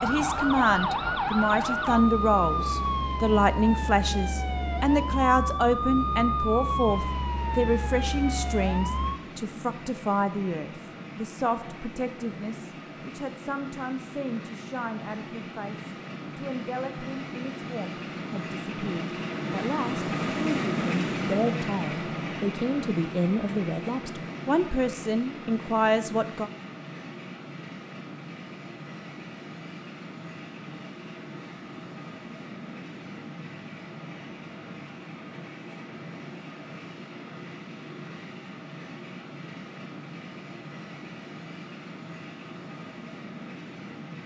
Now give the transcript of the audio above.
At his command the mighty thunder rolls, the lightning flashes, and the clouds open and pour forth their refreshing streams to fructify the earth. The soft protectiveness which had sometimes seemed to shine out of her face, to envelop him in its warmth, had disappeared. At last, having eaten the bird tail, they came to the Inn of the Red Lobster. One person inquires what God